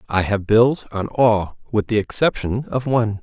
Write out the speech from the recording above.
I have bills on all with the exception of one.